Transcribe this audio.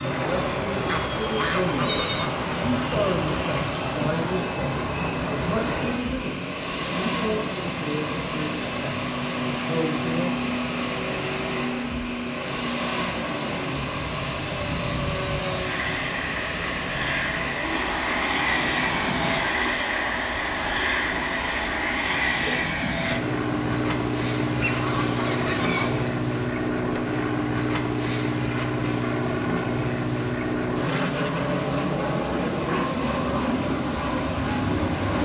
It is raining. I'm sorry, Mr. Kawaii-san, but what can we do? We cannot recreate the previous effect. So we go on.